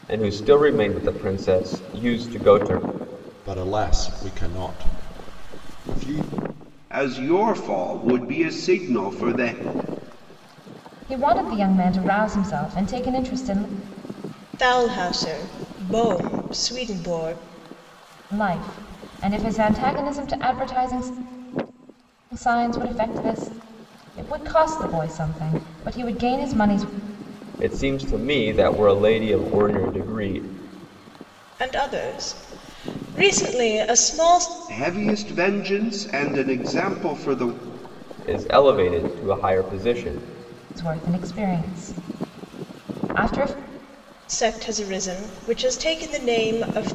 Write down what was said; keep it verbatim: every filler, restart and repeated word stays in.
and who still remained with the princess, used to go to her. But alas, we cannot. If you... As your fall would be a signal for the... He wanted the young man to rouse himself and take an interest in... Thalhauser, Bohm, Swedenborg. Life, and if his antagonism to advertising signs would affect this, it would cost the boy something, but he would gain his money's... It seems to me that we're a lady of ordinary degree. And others. Recently, a small... Heaviest vengeance and an example for the... is elevated to a higher position. It's worth an experience. After a... sect has arisen, which has taken the name of